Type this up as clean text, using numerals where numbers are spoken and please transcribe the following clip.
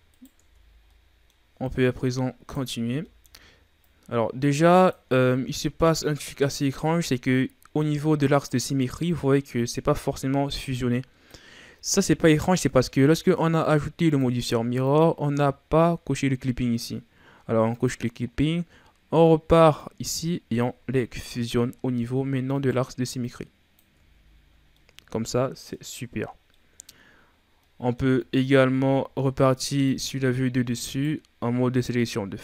On peut à présent continuer. Alors déjà, il se passe un truc assez étrange, c'est que au niveau de l'axe de symétrie, vous voyez que c'est pas forcément fusionné. Ça c'est pas étrange, c'est parce que lorsque on a ajouté le modifier mirror, on n'a pas coché le clipping ici. Alors on coche le clipping, on repart ici et on les fusionne au niveau maintenant de l'axe de symétrie. Comme ça, c'est super. On peut également repartir sur la vue de dessus en mode de sélection de